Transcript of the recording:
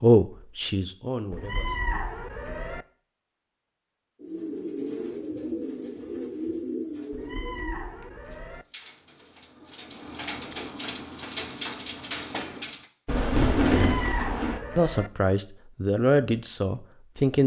Oh, she's on whatever. Not surprised, the lawyer did so, thinking